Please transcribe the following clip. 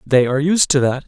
They are used to that.